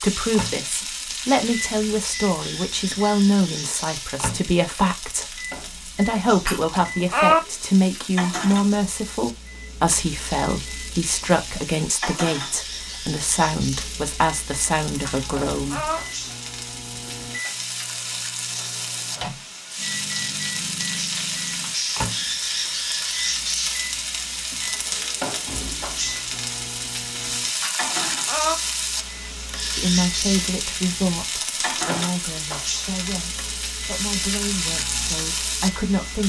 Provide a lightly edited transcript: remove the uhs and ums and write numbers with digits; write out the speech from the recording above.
To prove this, let me tell you a story which is well known in Cyprus to be a fact, and I hope it will have the effect to make you more merciful. As he fell, he struck against the gate, and the sound was as the sound of a groan. In my favourite resort, the library, I went, but my brain worked so I could not think